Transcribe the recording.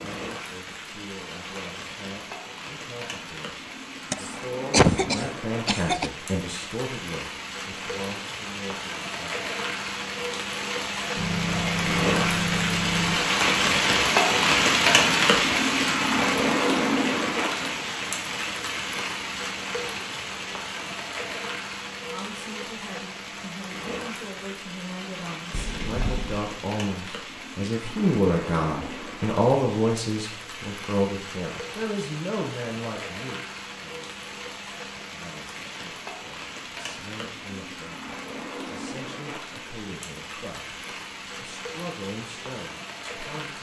Fantastic and distorted look. Michael felt almost as if he were a god, and all the voices were filled with him. There is no man like you. Essentially a collision of crush, a struggling stone, hard to